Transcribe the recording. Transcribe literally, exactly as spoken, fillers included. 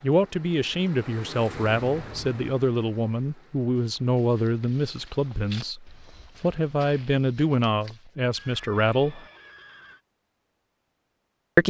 "You ought to be ashamed of yourself, Rattle," said the other little woman, who was no other than Missus Clubpins. "What have I been a doing of?" asked Mister Rattle.